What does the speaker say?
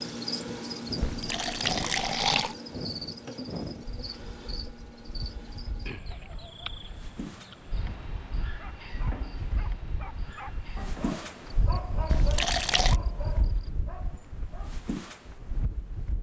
(no speech)